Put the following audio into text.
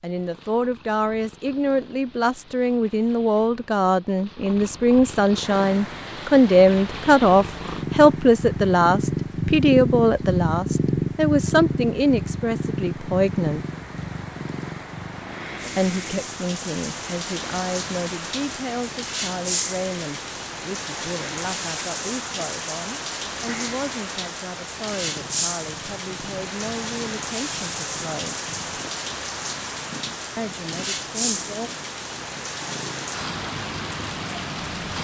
and in the thought of Darius ignorantly blustering within the walled garden in the spring sunshine, condemned, cut off, helpless at the last, pitiable at the last, there was something inexpressibly poignant. And he kept thinking, as his eyes noted details of Charlie's raiment, "This is really luck I've got these clothes on." And he was in fact rather sorry that Charlie probably paid no real attention to clothes. No dramatic sense, or